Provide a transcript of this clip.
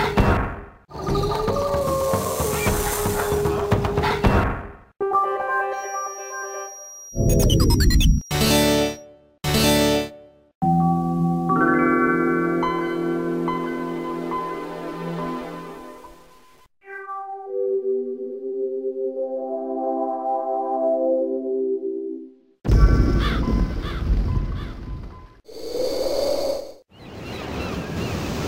(no speech)